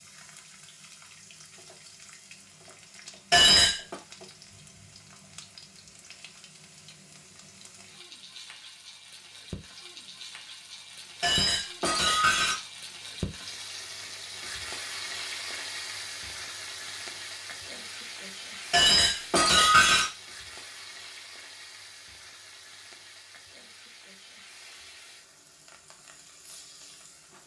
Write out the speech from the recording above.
(no speech)